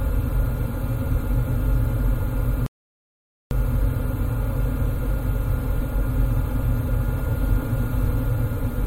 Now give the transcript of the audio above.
(no speech)